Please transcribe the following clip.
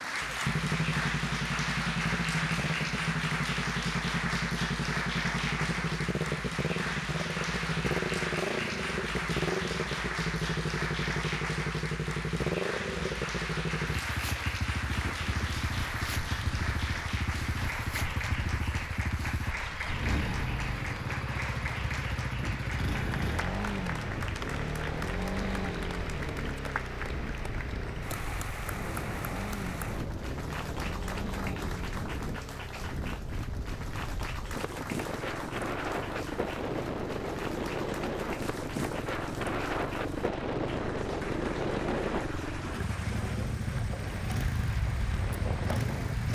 (no speech)